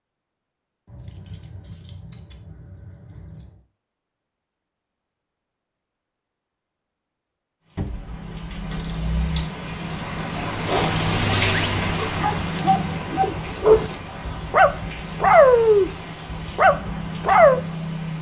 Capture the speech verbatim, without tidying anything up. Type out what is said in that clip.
Woo!